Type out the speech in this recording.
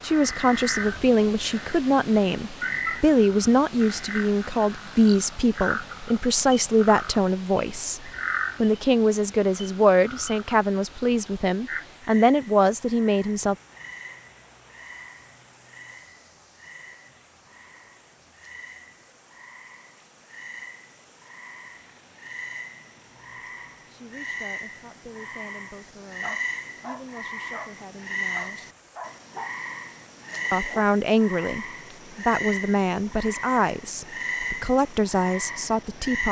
She was conscious of a feeling which she could not name. Billy was not used to being called "these people" in precisely that tone of voice. When the king was as good as his word, Saint Kavin was pleased with him, and then it was that he made himself She reached out and caught Billy's hand in both her own, even while she shook her head in denial. Frowned angrily. That was the man, but his eyes, the collector's eyes, sought the teapot.